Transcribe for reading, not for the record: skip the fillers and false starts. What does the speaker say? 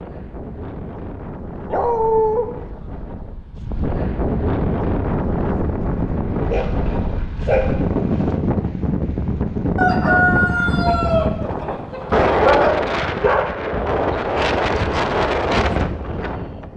(no speech)